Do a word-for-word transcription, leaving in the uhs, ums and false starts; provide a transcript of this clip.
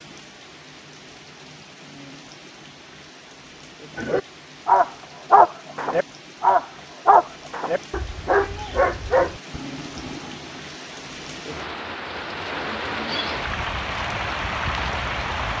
(no speech)